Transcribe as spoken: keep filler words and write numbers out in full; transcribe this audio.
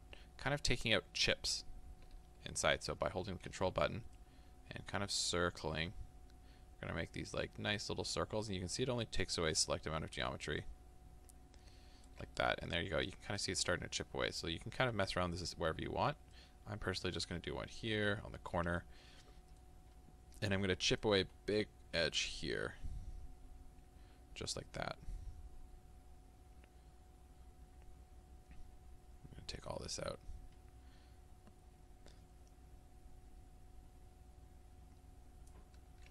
kind of taking out chips inside. So by holding the control button and kind of circling, we're going to make these like nice little circles, and you can see it only takes away a select amount of geometry like that, and there you go. You can kind of see it starting to chip away. So you can kind of mess around this wherever you want. I'm personally just going to do one here on the corner, and I'm going to chip away a big edge here, just like that. I'm going to take all this out.